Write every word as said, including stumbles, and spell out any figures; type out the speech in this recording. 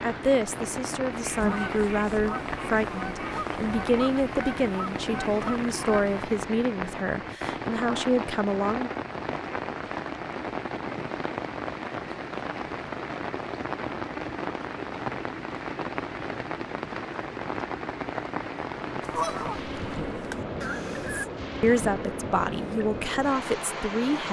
At this, the sister of the sun grew rather frightened, and beginning at the beginning, she told him the story of his meeting with her, and how she had come along Here's up its body. You will cut off its three heads.